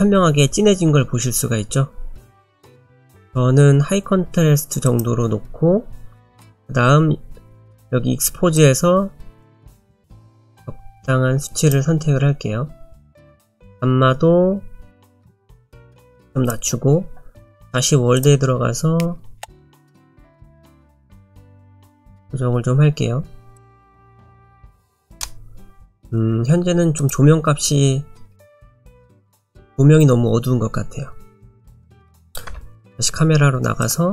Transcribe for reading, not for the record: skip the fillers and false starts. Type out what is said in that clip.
선명하게 진해진 걸 보실 수가 있죠. 저는 하이 컨트라스트 정도로 놓고 그 다음 여기 익스포즈에서 적당한 수치를 선택을 할게요. 감마도 좀 낮추고 다시 월드에 들어가서 조정을 좀 할게요. 현재는 좀 조명값이 조명이 너무 어두운 것 같아요. 다시 카메라로 나가서